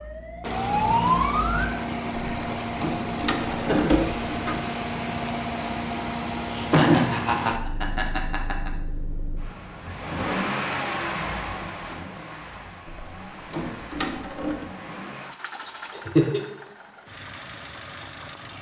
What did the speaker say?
(no speech)